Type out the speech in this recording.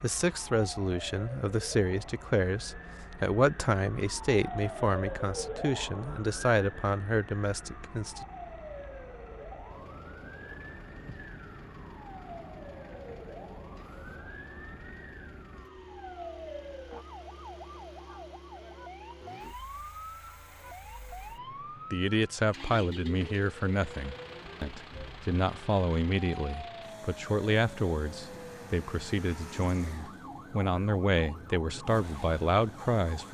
The sixth resolution of the series declares at what time a state may form a constitution and decide upon her domestic institutions. The idiots have piloted me here for nothing. Did not follow immediately, but shortly afterwards, they proceeded to join them. When on their way, they were startled by loud cries